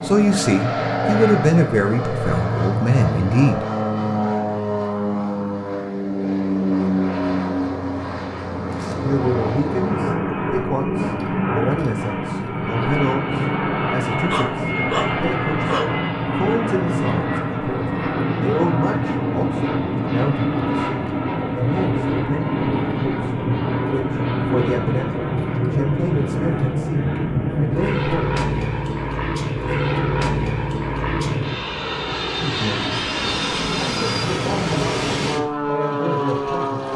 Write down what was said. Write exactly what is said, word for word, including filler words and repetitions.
So you see, he would have been a very profound old man indeed. There were Mohicans, Pequots, Reminiscents, Mohenos, Massachusetts, Baycountry, falling to the sides of the court. They owed much, also, to the bounty of the state, and hence the payment of the goods, which, for the epidemic, Champlain had spent at sea, and then port.